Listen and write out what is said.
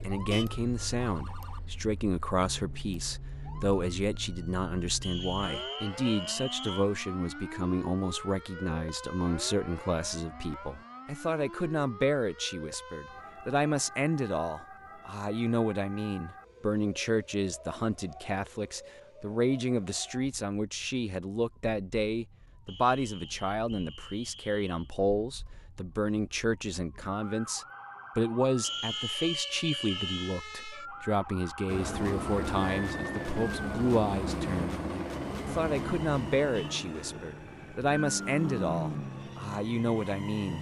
And again came the sound, striking across her peace, though as yet she did not understand why. Indeed, such devotion was becoming almost recognized among certain classes of people. "I thought I could not bear it," she whispered, "that I must end it all. Ah, you know what I mean. Burning churches, the hunted Catholics, the raging of the streets on which she had looked that day, the bodies of a child and the priest carried on poles, the burning churches and convents." But it was at the face chiefly that he looked, dropping his gaze 3 or 4 times as the Pope's blue eyes turned. "I thought I could not bear it," she whispered, "that I must end it all. Ah, you know what I mean."